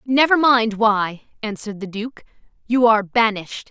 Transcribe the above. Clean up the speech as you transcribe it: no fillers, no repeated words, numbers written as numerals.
"Never mind why," answered the Duke. "You are banished."